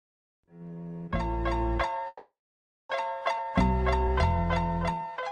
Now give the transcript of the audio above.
(no speech)